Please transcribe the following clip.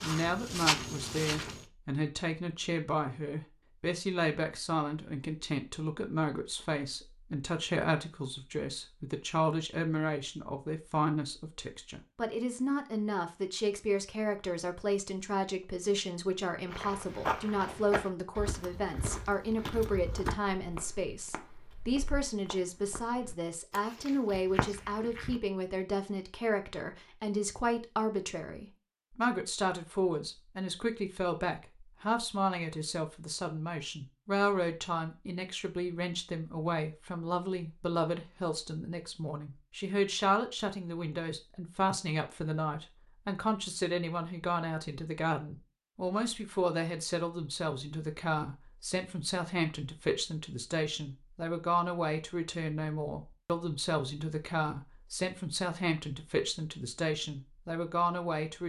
Now that Margaret was there and had taken a chair by her, Bessie lay back silent and content to look at Margaret's face and touch her articles of dress with the childish admiration of their fineness of texture. But it is not enough that Shakespeare's characters are placed in tragic positions which are impossible, do not flow from the course of events, are inappropriate to time and space. These personages, besides this, act in a way which is out of keeping with their definite character and is quite arbitrary. Margaret started forwards and as quickly fell back, half smiling at herself for the sudden motion. Railroad time inexorably wrenched them away from lovely, beloved Helston the next morning. She heard Charlotte shutting the windows and fastening up for the night, unconscious that anyone had gone out into the garden. Almost before they had settled themselves into the car, sent from Southampton to fetch them to the station, they were gone away to return no more. They were gone away to